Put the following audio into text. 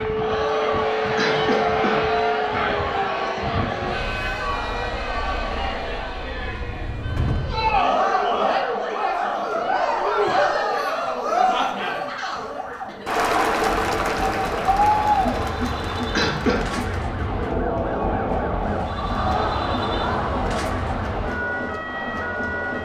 (no speech)